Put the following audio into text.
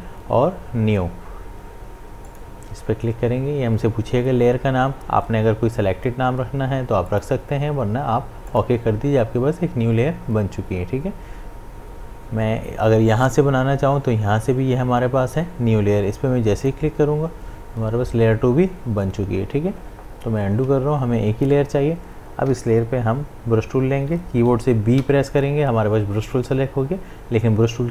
और न्यू, इस पर क्लिक करेंगे। ये हमसे पूछिएगा लेयर का नाम, आपने अगर कोई सेलेक्टेड नाम रखना है तो आप रख सकते हैं, वरना आप ओके कर दीजिए, आपके पास एक न्यू लेयर बन चुकी है। ठीक है, मैं अगर यहाँ से बनाना चाहूँ तो यहाँ से भी ये हमारे पास है न्यू लेयर, इस पर मैं जैसे ही क्लिक करूँगा हमारे पास लेयर 2 भी बन चुकी है। ठीक है, तो मैं अंडू कर रहा हूँ, हमें एक ही लेयर चाहिए। अब इस लेयर पे हम ब्रश टूल लेंगे, कीबोर्ड से B प्रेस करेंगे, हमारे पास ब्रश टूल सेलेक्ट हो गया, लेकिन ब्रश टूल